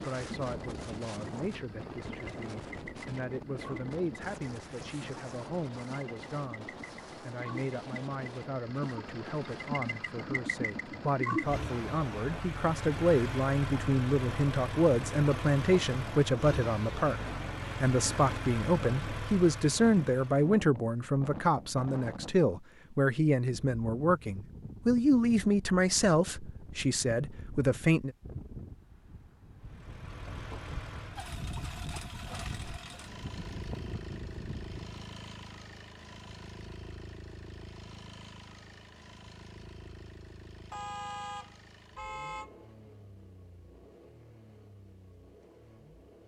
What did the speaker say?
but I saw it was the law of nature that this should be, and that it was for the maid's happiness that she should have a home when I was gone. And I made up my mind without a murmur to help it on for her sake. Plodding thoughtfully onward, he crossed a glade lying between Little Hintock Woods and the plantation which abutted on the park. And the spot being open, he was discerned there by Winterbourne from the copse on the next hill, where he and his men were working. "Will you leave me to myself?" she said, with a faint...